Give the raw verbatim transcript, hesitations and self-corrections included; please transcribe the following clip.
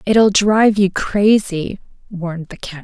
It'll drive you crazy," warned the cat.